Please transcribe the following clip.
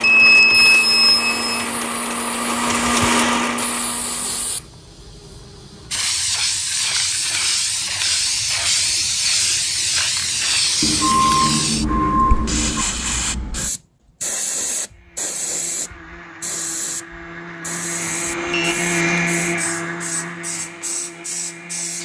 (no speech)